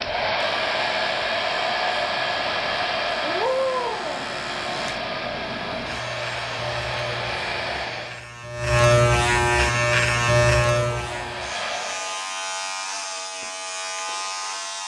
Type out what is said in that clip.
(no speech)